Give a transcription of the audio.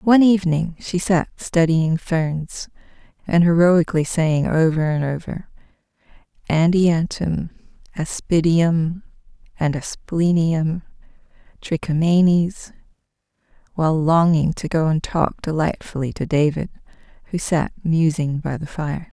One evening she sat studying ferns and heroically saying over and over, Andiantum, Aspidium, and Asplenium, Trichomanes, while longing to go and talk delightfully to David, who sat musing by the fire.